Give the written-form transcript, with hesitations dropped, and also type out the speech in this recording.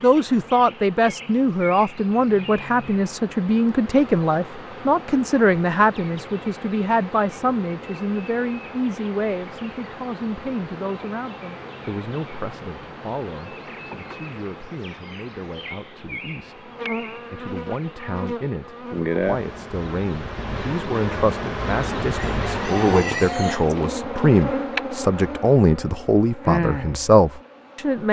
Those who thought they best knew her often wondered what happiness such a being could take in life, not considering the happiness which is to be had by some natures in the very easy way of simply causing pain to those around them. There was no precedent to follow, so the two Europeans had made their way out to the east, and to the one town in it where quiet still reigned. These were entrusted vast districts over which their control was supreme, subject only to the Holy Father himself.